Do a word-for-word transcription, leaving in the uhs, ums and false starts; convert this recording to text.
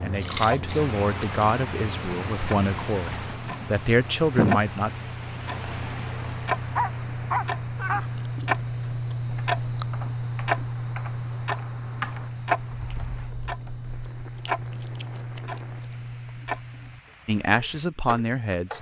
And they cried to the Lord, the God of Israel, with one accord, that their children might not ashes upon their heads,